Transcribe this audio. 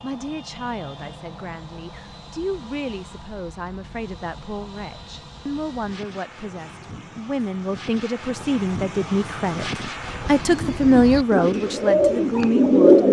"My dear child," I said grandly, "do you really suppose I am afraid of that poor wretch? Men will wonder what possessed me. Women will think it a proceeding that did me credit." I took the familiar road which led to the gloomy wood